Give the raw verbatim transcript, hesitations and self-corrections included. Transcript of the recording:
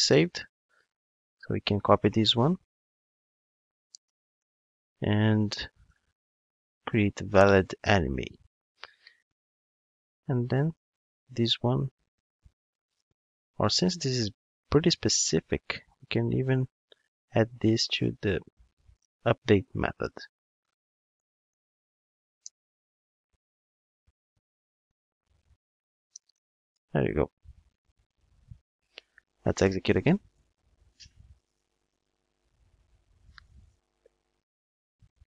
saved. So we can copy this one and create a valid enemy. And then this one, or since this is pretty specific, we can even add this to the update method. There you go. Let's execute again.